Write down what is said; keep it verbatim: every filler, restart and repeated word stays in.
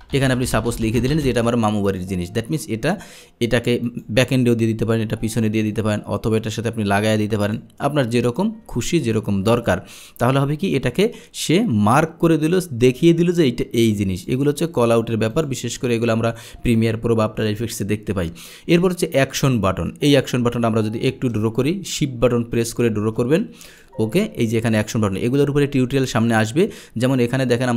এখানে আপনি সাপোজ লিখে দিলেন যে এটা আমার মামু বাড়ির জিনিস, দ্যাট মিনস এটা এটাকে ব্যাকএন্ডেও দিয়ে দিতে পারেন, এটা পিছনে দিয়ে দিতে পারেন, অথবা এটার সাথে আপনি লাগাইয়া দিতে পারেন, আপনার যেরকম খুশি যেরকম দরকার। তাহলে হবে কি এটাকে সে মার্ক করে দিল, দেখিয়ে দিল যে এইটা এই জিনিস। এগুলো হচ্ছে কল আউটের ব্যাপার, বিশেষ করে এগুলো আমরা প্রিমিয়ার প্রো বা আফটার এফেক্টসে দেখতে পাই। এরপর হচ্ছে অ্যাকশন বাটন। এই অ্যাকশন বাটন আমরা যদি একটু ড্র করি, শিফট বাটন প্রেস করে ড্র করবেন, ওকে। এই যে এখানে অ্যাকশন বাটন, এগুলোর উপরে টিউটোরিয়াল সামনে আসবে। যেমন এখানে দেখেন